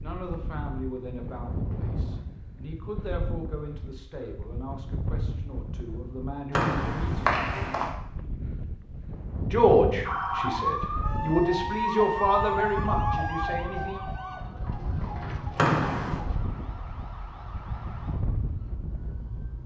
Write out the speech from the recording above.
None of the family were then about the place, and he could therefore go into the stable and ask a question or two of the man who had been meeting with him. "George," she said, "you will displease your father very much if you say anything."